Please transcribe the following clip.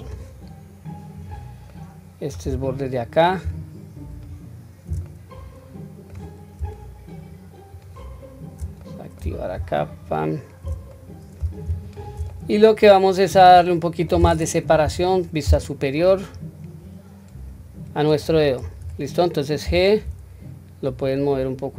Este es borde de acá. Vamos a activar acá, pam. Y lo que vamos es a darle un poquito más de separación, vista superior a nuestro dedo. Listo, entonces G lo pueden mover un poco